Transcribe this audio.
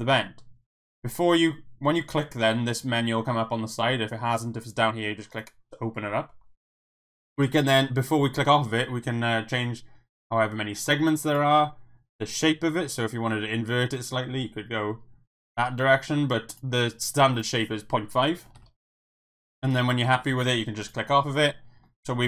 the vent. When you click then, this menu will come up on the side. If it's down here, you just click to open it up. We can then, before we click off of it, we can change however many segments there are, the shape of it. So if you wanted to invert it slightly, you could go that direction, but the standard shape is 0.5. And then when you're happy with it, you can just click off of it. So we